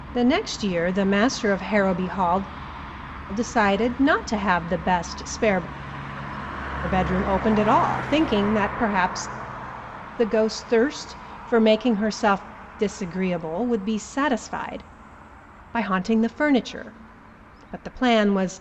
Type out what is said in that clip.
The next year the master of Harrowby Hall decided not to have the best spare bedroom opened at all, thinking that perhaps the ghost's thirst for making herself disagreeable would be satisfied by haunting the furniture. But the plan was